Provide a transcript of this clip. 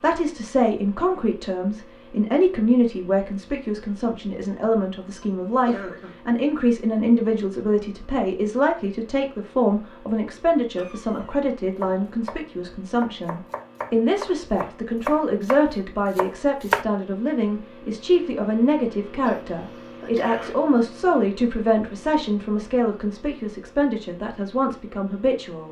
That is to say, in concrete terms, in any community where conspicuous consumption is an element of the scheme of life, an increase in an individual's ability to pay is likely to take the form of an expenditure for some accredited line of conspicuous consumption. In this respect, the control exerted by the accepted standard of living is chiefly of a negative character. It acts almost solely to prevent recession from a scale of conspicuous expenditure that has once become habitual.